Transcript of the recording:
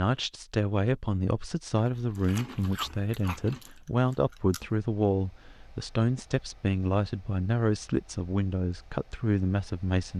arched stairway upon the opposite side of the room from which they had entered wound upward through the wall, the stone steps being lighted by narrow slits of windows cut through the massive masonry.